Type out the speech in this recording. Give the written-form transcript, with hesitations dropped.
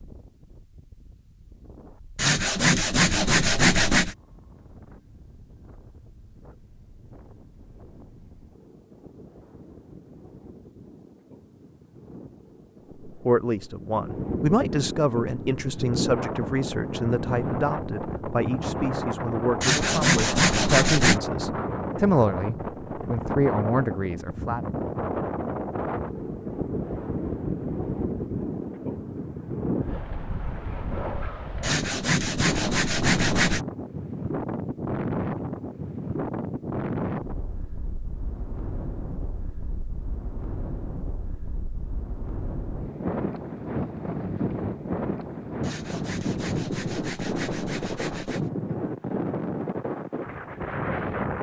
Or at least of one. We might discover an interesting subject of research in the type adopted by each species when the work is accomplished without hindrances. Similarly, when 3 or more degrees are flattened,